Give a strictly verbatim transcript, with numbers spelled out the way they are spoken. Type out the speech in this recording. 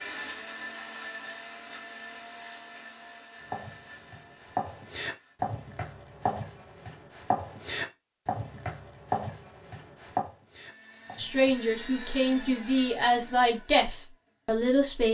Strangers who came to thee as thy guests. A little space